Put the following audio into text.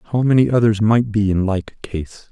How many others might be in like case?